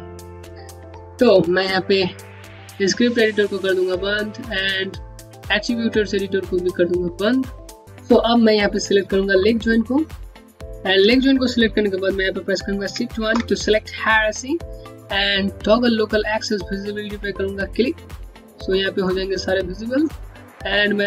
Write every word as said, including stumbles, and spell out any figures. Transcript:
तो मैं यहाँ पे स्क्रिप्ट एडिटर को कर दूंगा बंद एंड एट्रीब्यूटर्स एडिटर को भी कर दूंगा बंद। तो अब मैं यहाँ पे सिलेक्ट करूंगा लेग जॉइन को एंड लेग जॉइन को सिलेक्ट करने के बाद मैं यहाँ पे प्रेस करूंगा shift one two select heresy and toggle local access visibility पे करूंगा क्लिक। सो यहाँ पे हो जाएंगे सारे विजिबल एंड मैं